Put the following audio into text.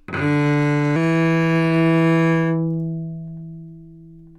(no speech)